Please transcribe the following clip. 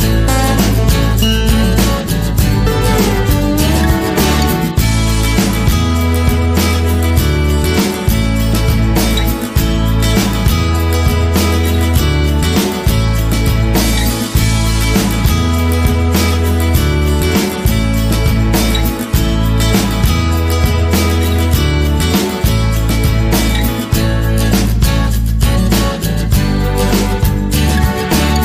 (no speech)